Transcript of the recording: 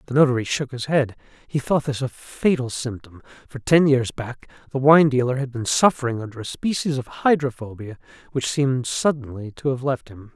The notary shook his head. He thought this a fatal symptom, for 10 years back the wine dealer had been suffering under a species of hydrophobia which seemed suddenly to have left him.